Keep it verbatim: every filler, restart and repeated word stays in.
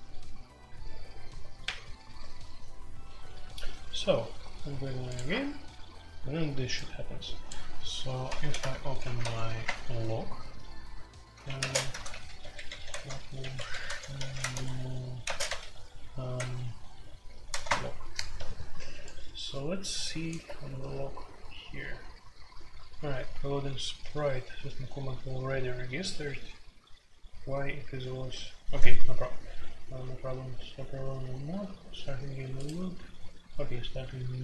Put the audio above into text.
So I'm going away again, and then this shit happens. So if I open my log, uh, um, log. So let's see on the log here. Alright, loading sprite system command already registered. Why? Because it was okay, no problem. Uh, no problem. Stop around the map, starting game load. Okay, starting